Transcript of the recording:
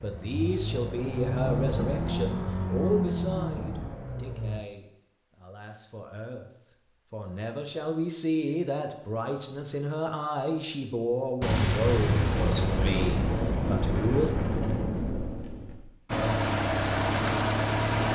But this shall be her resurrection, all beside decay. Alas for earth! For never shall we see that brightness in her eye she bore when Rome was free. But who was